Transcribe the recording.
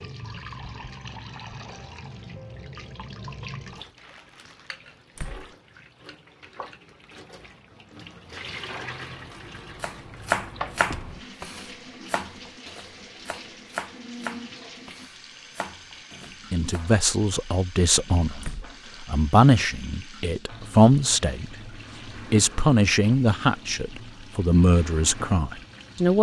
Into vessels of dishonour, and banishing it from the state is punishing the hatchet for the murderer's crime.